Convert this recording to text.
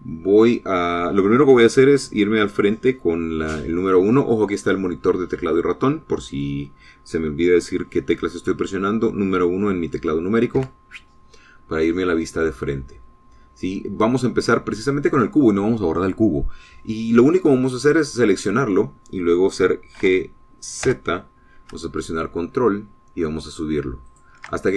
Lo primero que voy a hacer es irme al frente con el número 1. Ojo, aquí está el monitor de teclado y ratón, por si se me olvida decir qué teclas estoy presionando. Número 1 en mi teclado numérico, para irme a la vista de frente. ¿Sí? Vamos a empezar precisamente con el cubo y no vamos a borrar el cubo. Y lo único que vamos a hacer es seleccionarlo y luego hacer GZ. Vamos a presionar control y vamos a subirlo hasta que